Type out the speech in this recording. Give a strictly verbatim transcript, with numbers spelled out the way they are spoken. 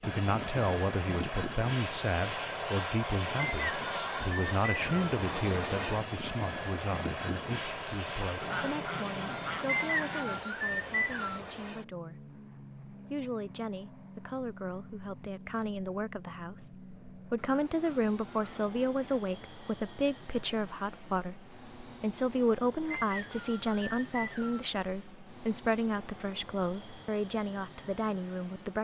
He could not tell whether he was profoundly sad or deeply happy, but he was not ashamed of the tears that brought the smut to his eyes and the ache to his throat. The next morning, Sylvia was awakened by a tapping on her chamber door. Usually Jenny, the color girl who helped Aunt Connie in the work of the house, would come into the room before Sylvia was awake with a big pitcher of hot water, and Sylvia would open her eyes to see Jenny unfastening the shutters and spreading out the fresh clothes, hurry Jenny off to the dining room with the breakfast.